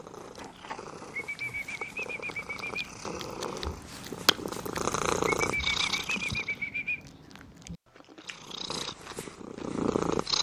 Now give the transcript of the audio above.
(no speech)